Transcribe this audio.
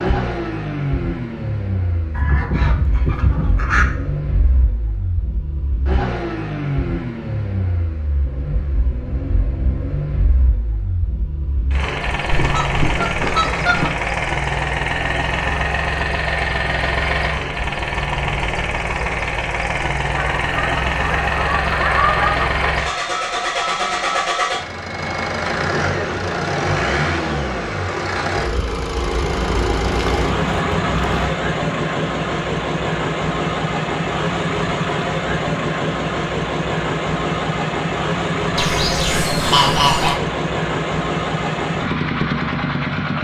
(no speech)